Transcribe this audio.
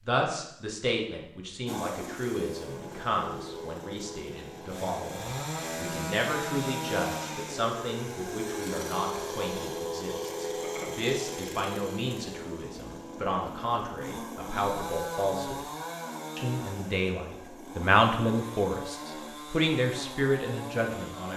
Thus, the statement, which seemed like a truism, becomes, when restated, devolved. We can never truly judge that something with which we are not acquainted exists. This is by no means a truism, but on the contrary, a palpable falsehood. In the daylight, the mountain and the forests, putting their spirit and judgment on